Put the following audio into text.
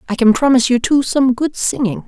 I can promise you, too, some good singing.